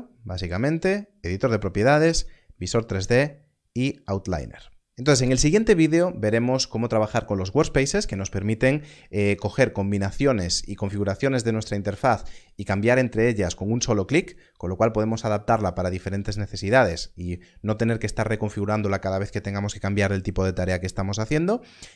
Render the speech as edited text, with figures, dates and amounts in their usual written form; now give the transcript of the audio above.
básicamente, editor de propiedades, visor 3D y outliner. Entonces, en el siguiente vídeo veremos cómo trabajar con los workspaces que nos permiten coger combinaciones y configuraciones de nuestra interfaz y cambiar entre ellas con un solo clic, con lo cual podemos adaptarla para diferentes necesidades y no tener que estar reconfigurándola cada vez que tengamos que cambiar el tipo de tarea que estamos haciendo.